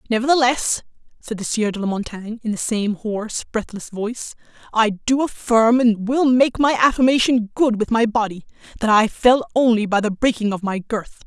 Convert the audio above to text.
"Nevertheless," said the Sieur de la Montaigne, in the same hoarse, breathless voice, "I do affirm, and will make my affirmation good with my body, that I fell only by the breaking of my girth.